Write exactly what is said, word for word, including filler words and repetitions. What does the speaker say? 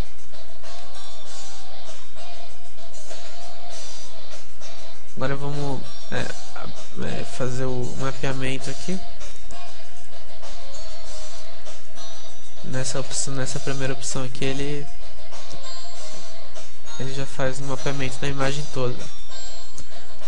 Agora vamos é, é, fazer o mapeamento aqui. Nessa opção, nessa primeira opção aqui, ele ele já faz o mapeamento da imagem toda.